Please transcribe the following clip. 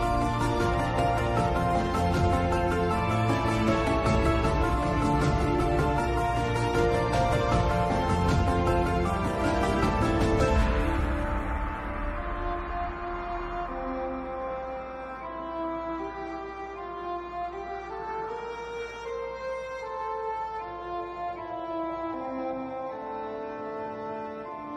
(no speech)